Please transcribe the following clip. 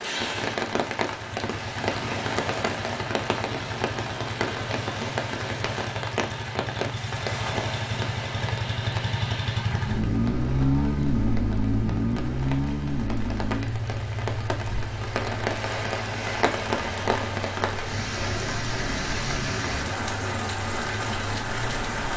(no speech)